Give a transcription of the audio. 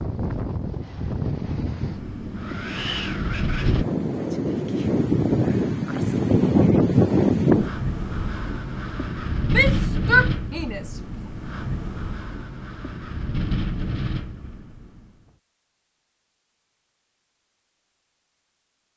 Mr. Penis.